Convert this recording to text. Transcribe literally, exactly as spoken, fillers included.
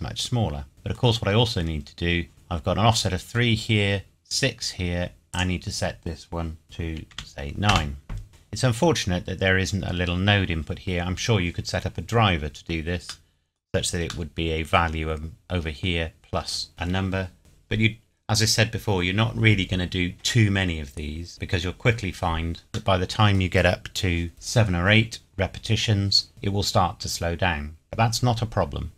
much smaller. But of course what I also need to do, I've got an offset of three here, six here. I need to set this one to say nine. It's unfortunate that there isn't a little node input here. I'm sure you could set up a driver to do this such that it would be a value of over here plus a number. But you, as I said before, you're not really going to do too many of these because you'll quickly find that by the time you get up to seven or eight repetitions, it will start to slow down. But that's not a problem.